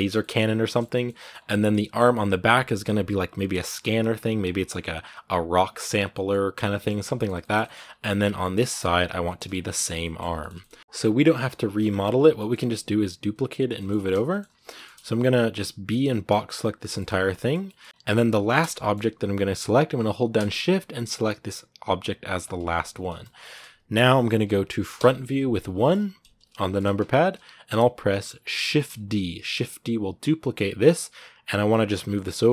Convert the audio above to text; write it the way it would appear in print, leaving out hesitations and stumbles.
laser cannon or something, and then the arm on the back is going to be like maybe a scanner thing, maybe it's like a rock sampler kind of thing, something like that. And then on this side I want to be the same arm. So we don't have to remodel it. What we can just do is duplicate it and move it over. So I'm going to just B and box select this entire thing. And then the last object that I'm going to select, I'm going to hold down Shift and select this object as the last one. Now I'm going to go to front view with 1 on the number pad, and I'll press Shift D. Shift D will duplicate this, and I want to just move this over.